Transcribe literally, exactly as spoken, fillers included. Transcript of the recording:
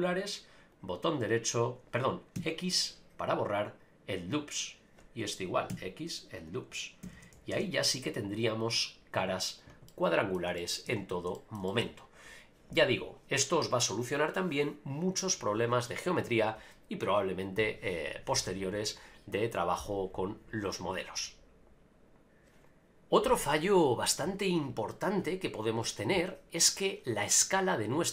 botón derecho, perdón, X para borrar el loops. Y esto igual, X, el loops. Y ahí ya sí que tendríamos caras cuadrangulares en todo momento. Ya digo, esto os va a solucionar también muchos problemas de geometría y probablemente eh, posteriores de trabajo con los modelos. Otro fallo bastante importante que podemos tener es que la escala de nuestra